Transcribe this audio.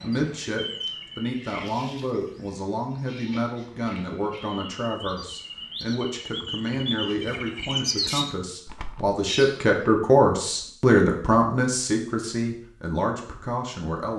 Amidship, beneath that long boat, was a long heavy metalled gun that worked on a traverse, and which could command nearly every point of the compass while the ship kept her course. Clear that promptness, secrecy, and large precaution were elements